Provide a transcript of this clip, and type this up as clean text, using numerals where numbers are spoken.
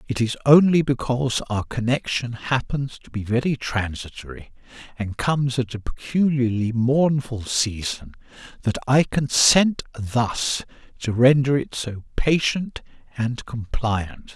It is only because our connection happens to be very transitory and comes at a peculiarly mournful season that I consent thus to render it so patient and compliant.